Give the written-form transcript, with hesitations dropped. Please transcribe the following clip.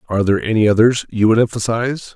Are there any others you would emphasize?